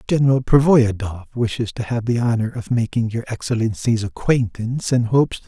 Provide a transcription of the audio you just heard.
General Pervoyedov wishes to have the honor of making your Excellency's acquaintance and hopes